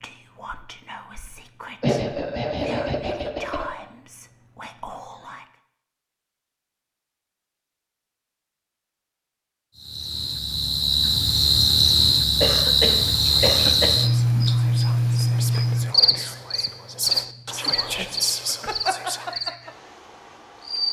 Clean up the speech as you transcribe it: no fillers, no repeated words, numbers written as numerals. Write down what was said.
Do you want to know a secret? There are many times we're all like...